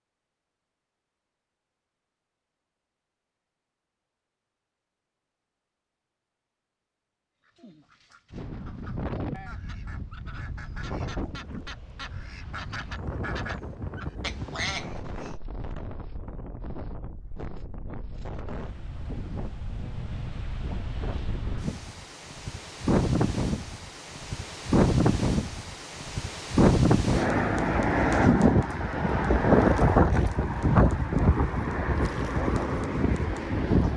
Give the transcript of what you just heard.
(no speech)